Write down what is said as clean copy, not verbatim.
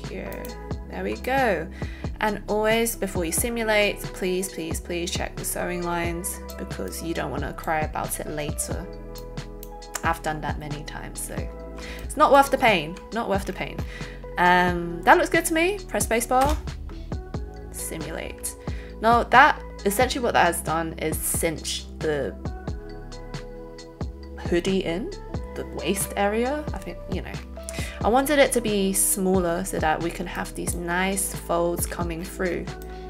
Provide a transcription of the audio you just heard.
here. There we go. And always before you simulate, please check the sewing lines, because you don't want to cry about it later. I've done that many times, so it's not worth the pain, not worth the pain. That looks good to me. Press spacebar, simulate. Now that, essentially what that has done is cinch the hoodie in, the waist area. I think, you know, I wanted it to be smaller so that we can have these nice folds coming through.